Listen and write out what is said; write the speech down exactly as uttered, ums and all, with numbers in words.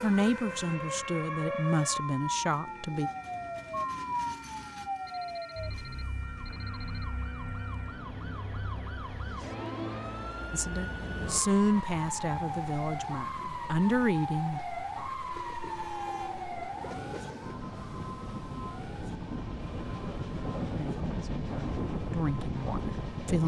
Her neighbors understood that it must have been a shock to be. Incident soon passed out of the village mind. Under-eating, drinking water, feeling